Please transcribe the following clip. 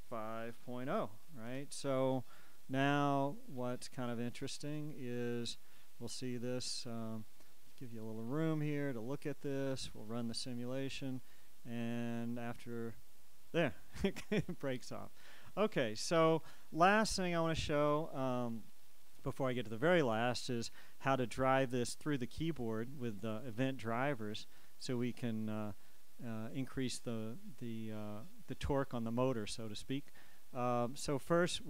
5.0, right? So now what's kind of interesting is we'll see this, give you a little room here to look at this. We'll run the simulation, and after there, it breaks off. Okay, so last thing I want to show before I get to the very last is how to drive this through the keyboard with the event drivers, so we can increase the torque on the motor, so to speak. So first